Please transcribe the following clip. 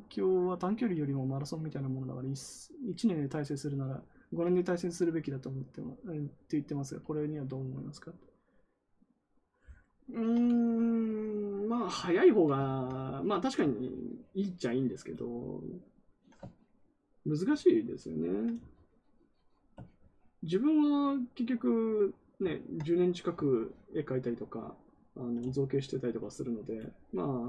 強は短距離よりもマラソンみたいなものだから 1年で大成するなら5年で大成するべきだと思って言ってますが、これにはどう思いますか？まあ早い方がまあ確かにいいっちゃいいんですけど、難しいですよね。自分は結局ね、10年近く絵描いたりとか造形してたりとかするので、まあ